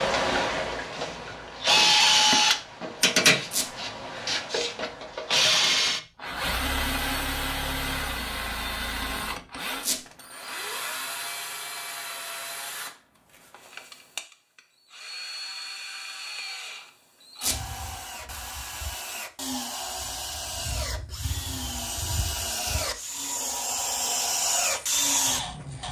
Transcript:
(no speech)